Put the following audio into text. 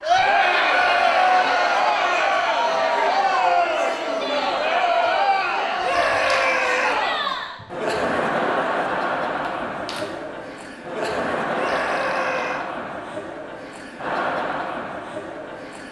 (no speech)